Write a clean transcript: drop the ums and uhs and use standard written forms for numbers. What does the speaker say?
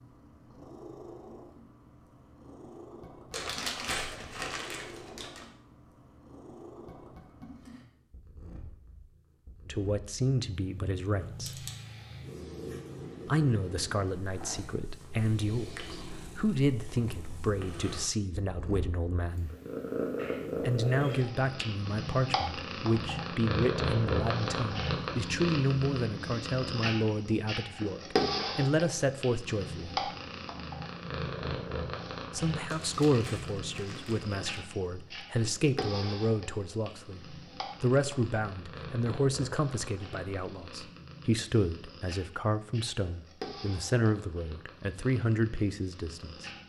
To what seemed to be but his rights. I know the Scarlet Knight's secret, and yours. Who did think it brave to deceive and outwit an old man? And now give back to me my parchment, which, being writ in the Latin tongue, is truly no more than a cartel to my lord the Abbot of York, and let us set forth joyfully. Some 50 of the foresters, with Master Ford, had escaped along the road towards Locksley. The rest were bound, and their horses confiscated by the outlaws. He stood, as if carved from stone, in the center of the road, at 300 paces distance,